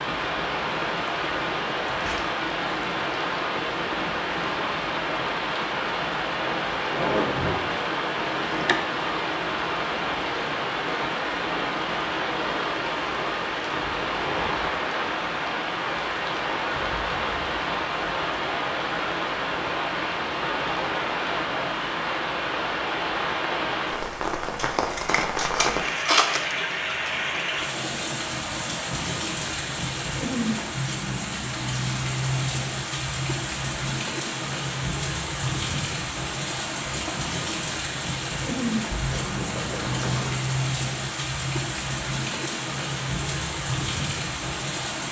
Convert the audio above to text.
(no speech)